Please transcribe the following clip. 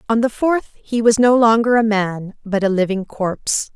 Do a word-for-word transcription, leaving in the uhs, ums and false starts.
On the fourth, he was no longer a man, but a living corpse.